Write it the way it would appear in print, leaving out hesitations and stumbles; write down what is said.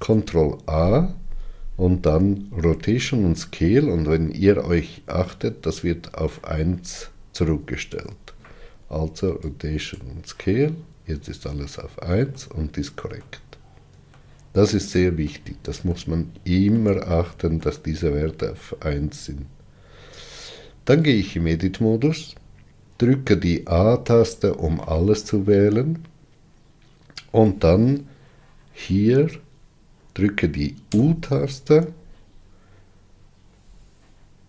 Ctrl-A und dann Rotation und Scale, und wenn ihr euch achtet, das wird auf 1 zurückgestellt. Also Rotation und Scale, jetzt ist alles auf 1 und ist korrekt. Das ist sehr wichtig, das muss man immer achten, dass diese Werte auf 1 sind. Dann gehe ich im Edit-Modus, drücke die A-Taste, um alles zu wählen, und dann hier drücke die U-Taste